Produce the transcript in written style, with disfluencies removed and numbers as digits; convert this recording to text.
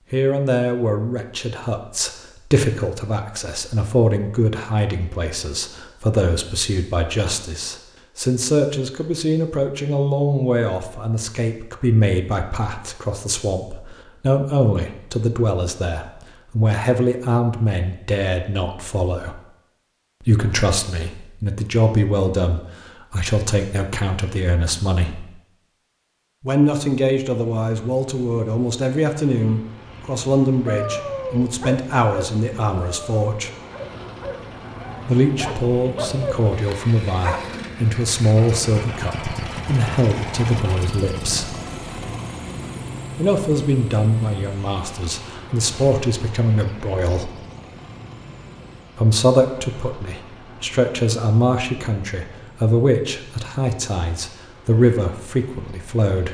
Here and there were wretched huts, difficult of access and affording good hiding places for those pursued by justice, since searchers could be seen approaching a long way off and escape could be made by paths across the swamp, known only to the dwellers there, and where heavily armed men dared not follow. You can trust me, and if the job be well done, I shall take no count of the earnest money. When not engaged otherwise, Walter would, almost every afternoon, cross London Bridge and would spend hours in the armourer's forge. The leech poured some cordial from a vial into a small silver cup and held it to the boy's lips. Enough has been done by young masters, and the sport is becoming a broil. From Southwark to Putney stretches a marshy country over which, at high tides, the river frequently flowed.